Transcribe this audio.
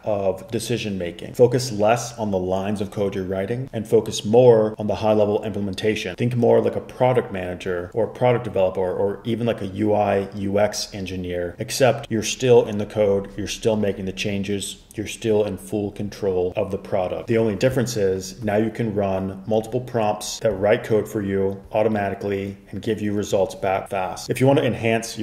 of decision making. Focus less on the lines of code you're writing and focus more on the high level implementation. Think more like a product manager or a product developer or even like a UI UX engineer, except you're still in the code, you're still making the changes, you're still in full control of the product. The only difference is now you can run multiple prompts that write code for you automatically and give you results back fast. If you want to enhance